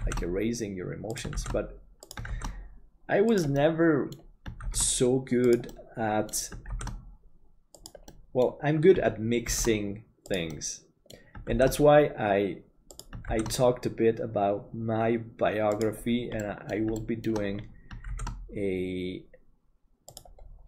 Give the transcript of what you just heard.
like erasing your emotions. But I was never so good at, well, I'm good at mixing things, and that's why I talked a bit about my biography, and I will be doing a